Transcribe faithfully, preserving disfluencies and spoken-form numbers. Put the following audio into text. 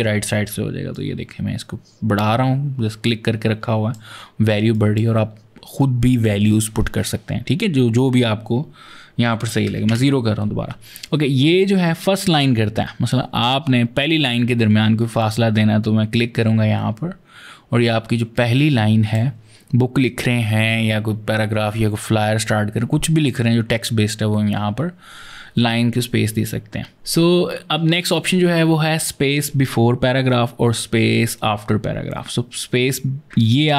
Right side से हो जाएगा। तो ये देखिए मैं इसको बढ़ा रहा हूँ, जस्ट क्लिक करके रखा हुआ है, वैल्यू बढ़ रही है और आप खुद भी वैल्यूज़ पुट कर सकते हैं, ठीक है, जो जो भी आपको यहाँ पर सही लगे। मैं ज़ीरो कर रहा हूँ दोबारा। ओके, ये जो है फर्स्ट लाइन करता है, मतलब आपने पहली लाइन के दरमियान कोई फासला देना है तो मैं क्लिक करूँगा यहाँ पर और ये आपकी जो पहली लाइन है, बुक लिख रहे हैं या कोई पैराग्राफ या कोई फ्लायर स्टार्ट करें, कुछ भी लिख रहे हैं जो टेक्स्ट बेस्ड है, वो यहाँ पर लाइन के स्पेस दे सकते हैं। सो so, अब नेक्स्ट ऑप्शन जो है वो है स्पेस बिफोर पैराग्राफ और space after paragraph. So space ये